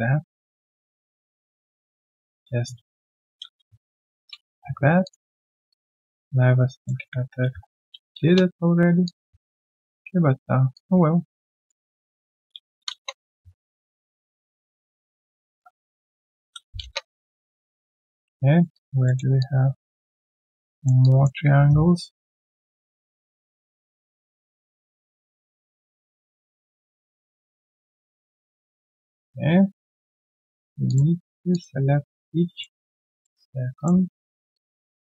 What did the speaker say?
that. Just like that. And I was thinking that I did it already. Okay, but oh well. Okay, where do we have more triangles? Okay, we need to select each second.